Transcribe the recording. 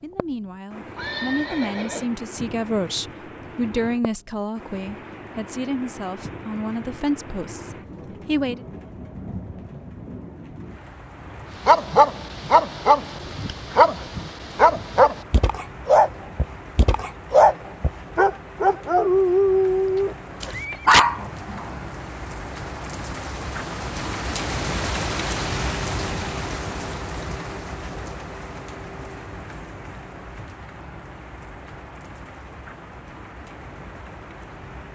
In the meanwhile, none of the men seemed to see Gavroche, who during this colloquy had seated himself on one of the fence posts. He waited.